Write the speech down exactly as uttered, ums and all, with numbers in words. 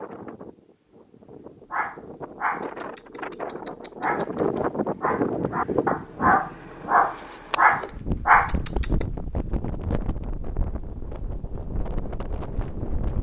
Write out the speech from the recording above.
(no speech)